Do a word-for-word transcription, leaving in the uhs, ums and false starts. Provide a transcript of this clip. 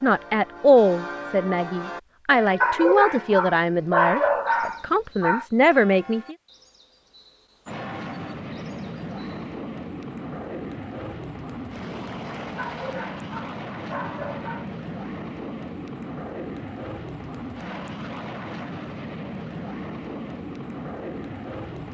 "Not at all," said Maggie. "I like too well to feel that I am admired, but compliments never make me feel."